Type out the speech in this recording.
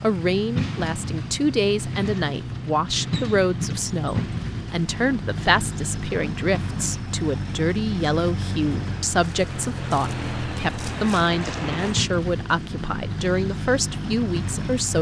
A rain lasting 2 days and a night washed the roads of snow and turned the fast-disappearing drifts to a dirty yellow hue. Subjects of thought kept the mind of Nan Sherwood occupied during the first few weeks of her